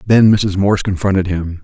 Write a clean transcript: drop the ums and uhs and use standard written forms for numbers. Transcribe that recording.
Then Mrs. Morse confronted him.